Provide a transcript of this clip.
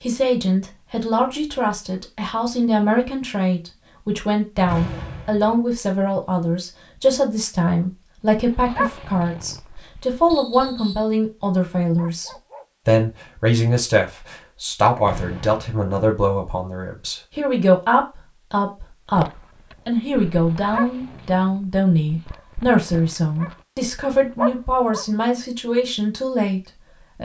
His agent had largely trusted a house in the American trade, which went down, along with several others, just at this time, like a pack of cards, the fall of one compelling other failures. Then, raising a stiff, stout Arthur dealt him another blow upon the ribs. Here we go up, up, up, and here we go down, down, downy. Nursery song. Discovered new powers in my situation too late.